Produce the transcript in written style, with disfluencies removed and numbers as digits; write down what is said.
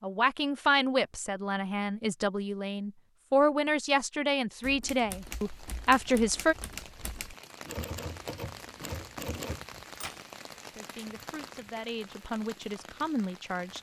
"A whacking fine whip," said Lenihan, is W. Lane. 4 winners yesterday and 3 today. After his first... As being the fruits of that age upon which it is commonly charged